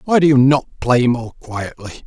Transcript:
Why do you not play more quietly?